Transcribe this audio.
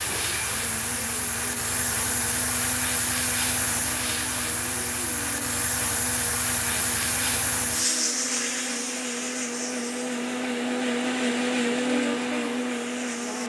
(no speech)